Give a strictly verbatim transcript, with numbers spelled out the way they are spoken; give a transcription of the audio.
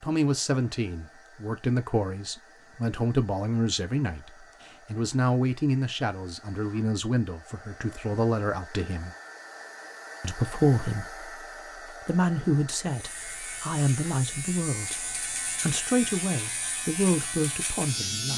Tommy was seventeen, worked in the quarries, went home to Bollingers every night, and was now waiting in the shadows under Lena's window for her to throw the letter out to him. And before him, the man who had said, "I am the light of the world," and straight away the world burst upon him in light.